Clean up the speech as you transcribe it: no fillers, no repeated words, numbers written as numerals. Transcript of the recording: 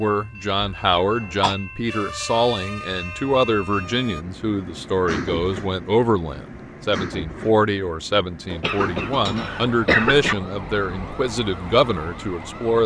were John Howard, John Peter Salling, and 2 other Virginians who, the story goes, went overland, 1740 or 1741, under commission of their inquisitive governor to explore